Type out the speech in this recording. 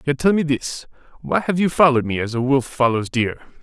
Yet tell me this, why have you followed me as a wolf follows deer?